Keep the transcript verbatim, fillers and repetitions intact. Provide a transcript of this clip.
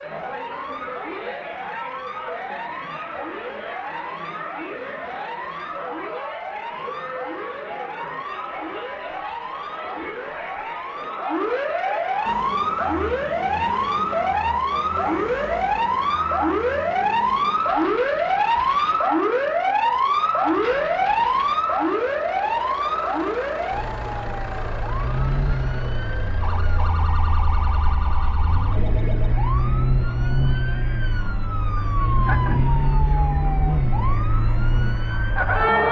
(no speech)